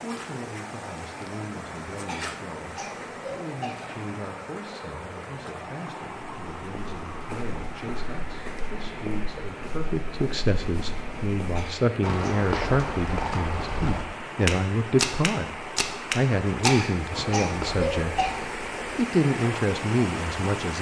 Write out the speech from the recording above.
Forse non ricordaste non lo sappiamo di scuola. Forse faster than the engine playing chase nuts. This leads the perfect successes made while sucking the air sharply between his teeth. Then I looked at Todd. I hadn't anything to say on the subject. It didn't interest me as much as